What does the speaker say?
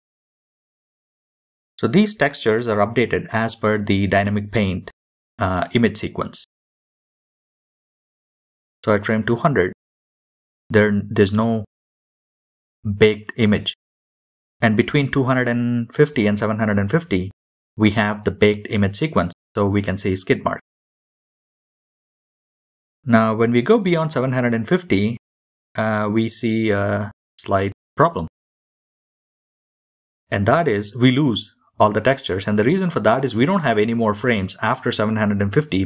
So these textures are updated as per the Dynamic Paint image sequence. So at frame 200, there's no baked image. And between 250 and 750, we have the baked image sequence. So we can see skid marks. Now, when we go beyond 750, we see a slight problem. And that is we lose all the textures. And the reason for that is we don't have any more frames after 750